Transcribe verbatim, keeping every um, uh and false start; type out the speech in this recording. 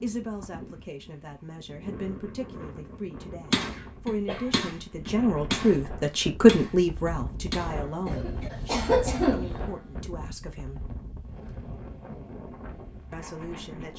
Isabel's application of that measure had been particularly free today, for in addition to the general truth that she couldn't leave Ralph to die alone, she had something important to ask of him. Resolution that